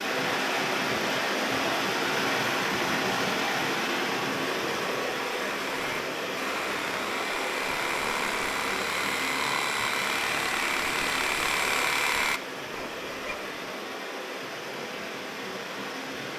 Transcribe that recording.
(no speech)